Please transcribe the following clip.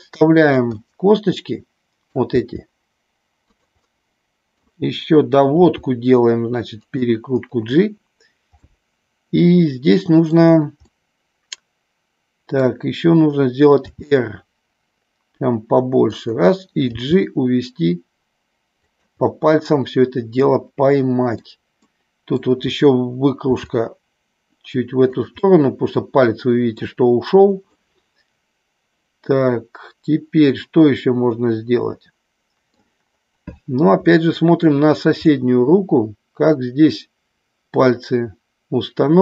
Вставляем косточки вот эти. Еще доводку делаем, значит, перекрутку G. И здесь нужно... Так, еще нужно сделать R. Прям побольше. Раз. И G увести. По пальцам все это дело поймать. Тут вот еще выкружка чуть в эту сторону. Потому что палец, вы видите, что ушел. Так, теперь что еще можно сделать? Ну, опять же, смотрим на соседнюю руку. Как здесь пальцы установлены.